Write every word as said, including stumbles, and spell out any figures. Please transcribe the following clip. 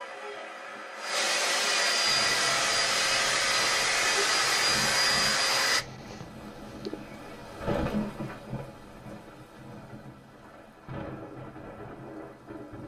(no speech)